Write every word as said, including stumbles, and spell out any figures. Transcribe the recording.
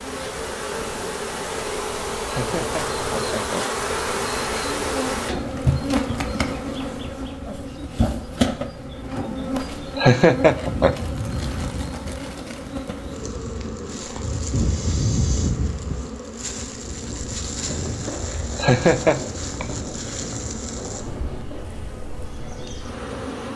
(no speech)